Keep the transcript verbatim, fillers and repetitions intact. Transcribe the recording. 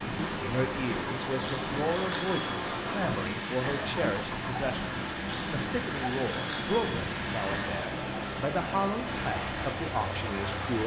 In her ears was the roar of voices clamoring for her cherished possession, a sickening roar, broken, now and then, by the hollow tap of the auctioneer's poor